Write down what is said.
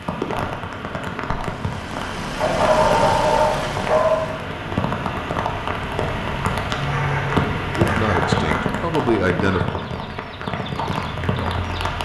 If not extinct, probably identical.